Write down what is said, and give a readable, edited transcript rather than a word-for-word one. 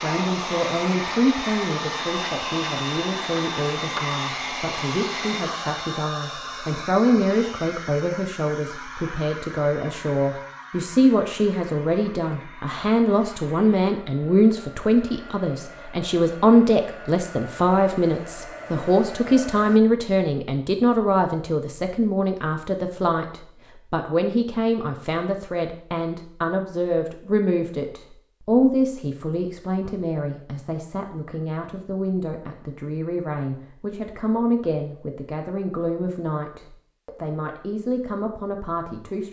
Brandon saw only 3 plainly the trees that he had really seen all the time, but to which he had shut his eyes, and throwing Mary's cloak over her shoulders, prepared to go ashore. "You see what she has already done. A hand lost to one man and wounds for 20 others, and she was on deck less than 5 minutes." The horse took his time in returning, and did not arrive until the 2nd morning after the flight. But when he came I found the thread, and, unobserved, removed it. All this he fully explained to Mary, as they sat looking out of the window at the dreary rain, which had come on again with the gathering gloom of night. They might easily come upon a party too